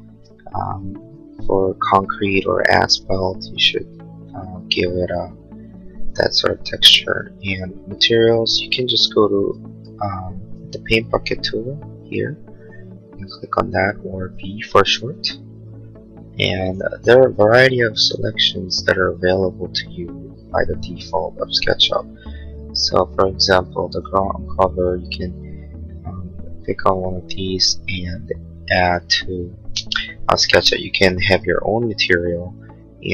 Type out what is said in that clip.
For concrete or asphalt, you should give it that sort of texture. And materials, you can just go to the paint bucket tool here and click on that, or B for short. And there are a variety of selections that are available to you by the default of SketchUp. So for example, the ground cover, you can pick on one of these and add to SketchUp. You can have your own material